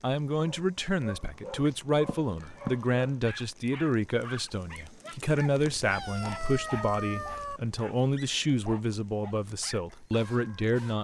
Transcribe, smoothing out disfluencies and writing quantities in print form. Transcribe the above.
I am going to return this packet to its rightful owner, the Grand Duchess Theodorica of Estonia. He cut another sapling and pushed the body until only the shoes were visible above the silt. Leverett dared not